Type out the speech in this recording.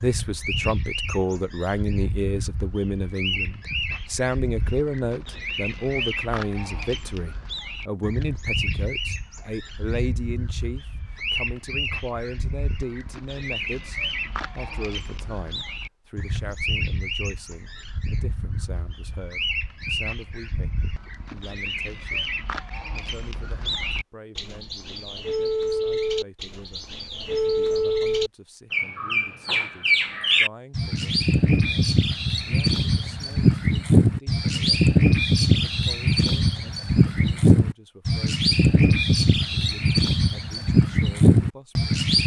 This was the trumpet call that rang in the ears of the women of England, sounding a clearer note than all the clarions of victory. A woman in petticoats, a lady-in-chief, coming to inquire into their deeds and their methods. After a little time, through the shouting and rejoicing, a different sound was heard, the sound of weeping and lamentation, not only for the hundreds of brave men who were lying dead beside the fatal river, but for the other hundreds of sick and wounded soldiers, dying from the soldiers were frozen.